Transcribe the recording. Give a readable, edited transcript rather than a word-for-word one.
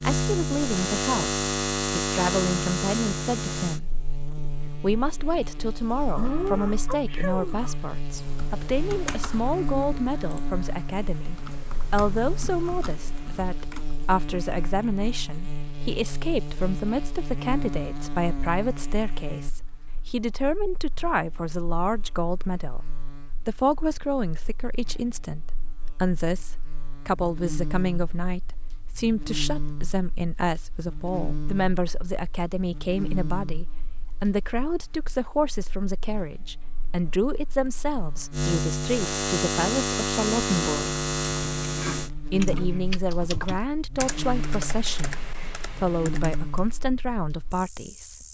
As he was leaving the house, his travelling companion said to him, "We must wait till to morrow from a mistake in our passports." Obtaining a small gold medal from the Academy, although so modest that, after the examination, he escaped from the midst of the candidates by a private staircase, he determined to try for the large gold medal. The fog was growing thicker each instant, and this, coupled with the coming of night, seemed to shut them in as with a pall. The members of the Academy came in a body, and the crowd took the horses from the carriage and drew it themselves through the streets to the palace of Charlottenburg. In the evening there was a grand torchlight procession, followed by a constant round of parties.